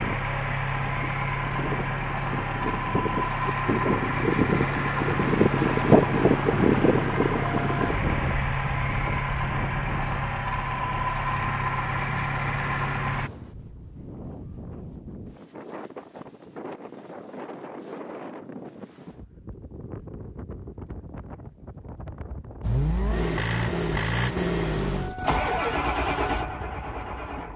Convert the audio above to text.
(no speech)